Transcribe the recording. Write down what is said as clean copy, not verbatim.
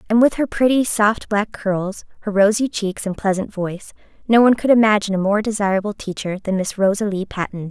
And with her pretty, soft black curls, her rosy cheeks and pleasant voice, no one could imagine a more desirable teacher than Miss Rosalie Patton.